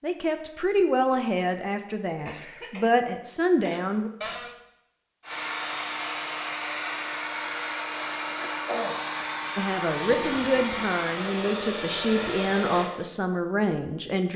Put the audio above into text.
They kept pretty well ahead after that, but at sundown, to have a ripping good time when we took the sheep in off the summer range and